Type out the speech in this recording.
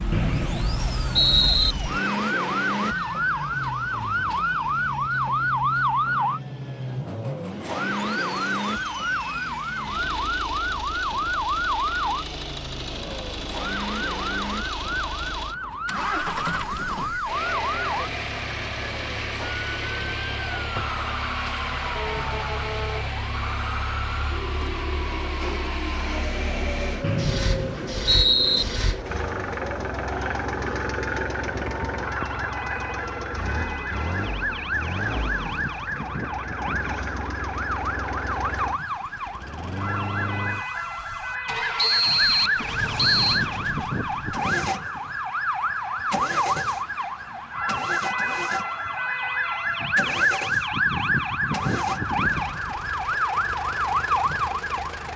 (no speech)